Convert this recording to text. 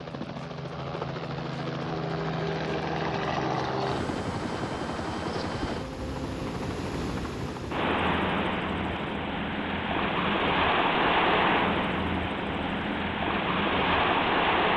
(no speech)